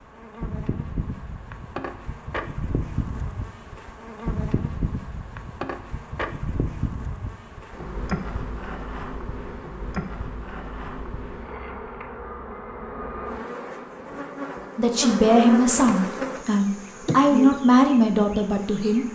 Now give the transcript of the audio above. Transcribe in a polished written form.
that she bear him a son, and I would not marry my daughter but to him.